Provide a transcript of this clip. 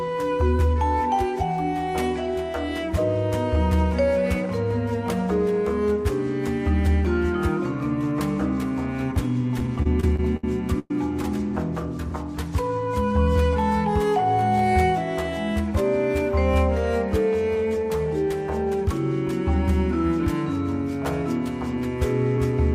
(no speech)